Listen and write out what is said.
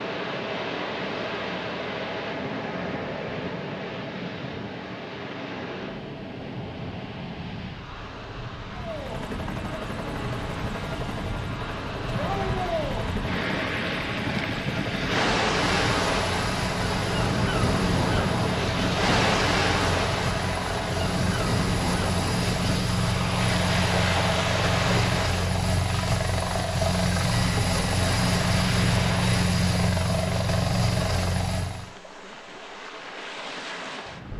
(no speech)